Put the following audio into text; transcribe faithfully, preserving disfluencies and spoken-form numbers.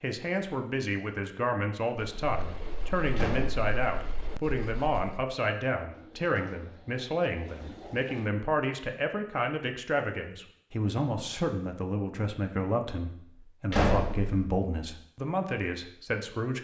His hands were busy with his garments all this time, turning them inside out, putting them on upside down, tearing them, mislaying them, making them parties to every kind of extravagance. He was almost certain that the little dressmaker loved him, and the thought gave him boldness. "The month it is," said Scrooge.